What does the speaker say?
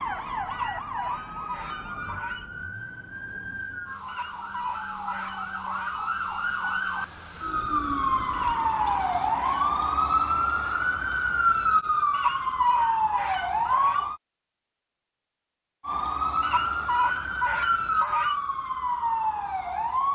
(no speech)